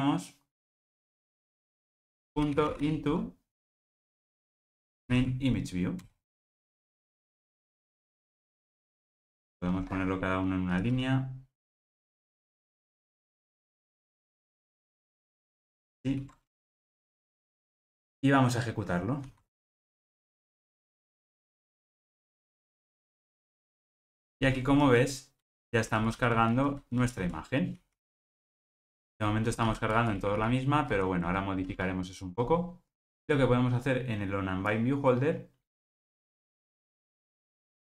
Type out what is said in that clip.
pointer into main image view. Podemos ponerlo cada uno en una línea. Sí. Y vamos a ejecutarlo. Y aquí, como ves, ya estamos cargando nuestra imagen. De momento estamos cargando en todos la misma, pero bueno, ahora modificaremos eso un poco. Lo que podemos hacer en el On and Bind View Holder